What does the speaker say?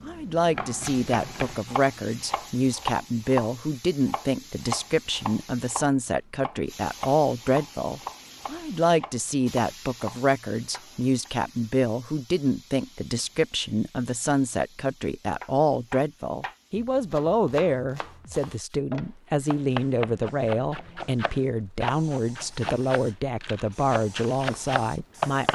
I'd like to see that book of records, mused Captain Bill, who didn't think the description of the Sunset Country at all dreadful. I'd like to see that book of records, mused Captain Bill, who didn't think the description of the Sunset Country at all dreadful. He was below there, said the student, as he leaned over the rail and peered downwards to the lower deck of the barge alongside. My